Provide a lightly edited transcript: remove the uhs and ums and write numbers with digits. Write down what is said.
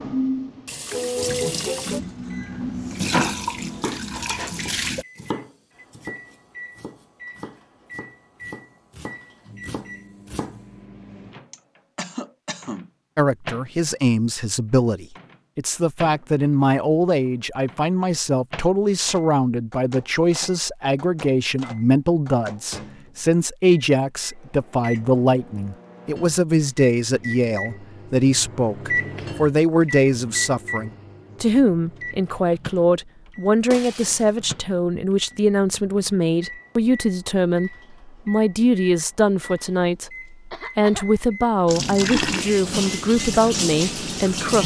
Character, his aims, his ability. It's the fact that in my old age, I find myself totally surrounded by the choicest aggregation of mental duds since Ajax defied the lightning. It was of his days at Yale that he spoke, for they were days of suffering. To whom, inquired Claude, wondering at the savage tone in which the announcement was made, for you to determine, my duty is done for tonight. And with a bow I withdrew from the group about me, and crooked